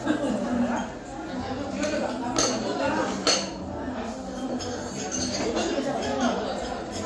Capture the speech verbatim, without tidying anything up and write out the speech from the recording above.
(no speech)